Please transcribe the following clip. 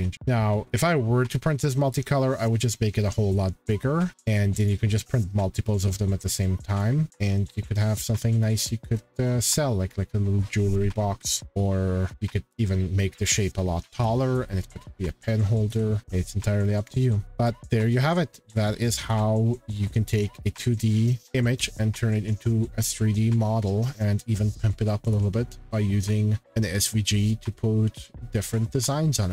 Now, if I were to print this multicolor, I would just make it a whole lot bigger, and then you can just print multiples of them at the same time, and you could have something nice you could sell, like a little jewelry box, or you could even make the shape a lot taller, and it could be a pen holder. It's entirely up to you. But there you have it. That is how you can take a 2D image and turn it into a 3D model, and even pimp it up a little bit by using an SVG to put different designs on it.